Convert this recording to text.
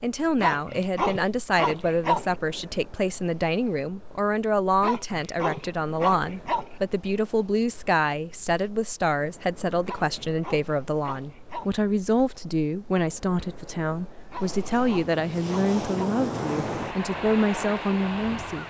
Until now, it had been undecided whether the supper should take place in the dining room or under a long tent erected on the lawn, but the beautiful blue sky, studded with stars, had settled the question in favor of the lawn. What I resolved to do when I started for town was to tell you that I had learned to love you and to throw myself on your mercy.